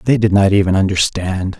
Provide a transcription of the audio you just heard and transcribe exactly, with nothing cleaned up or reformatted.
They did not even understand